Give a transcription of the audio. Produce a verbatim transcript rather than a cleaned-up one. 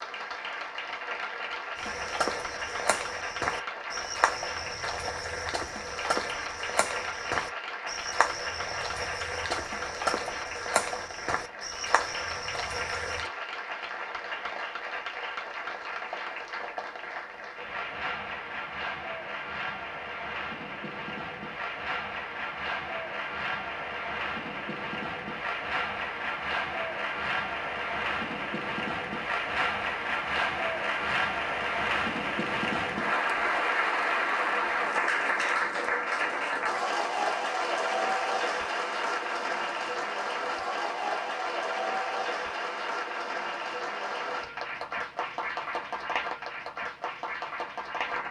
(no speech)